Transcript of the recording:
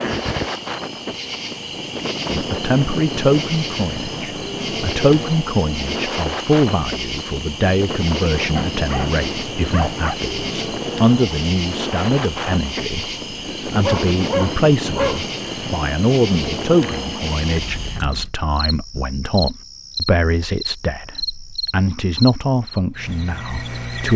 Temporary token coinage. A token coinage of full value for the day of conversion at any rate, if not afterwards, under the new standard of energy, and to be replaceable by an ordinary token coinage as time went on, buries its dead. And it is not our function now to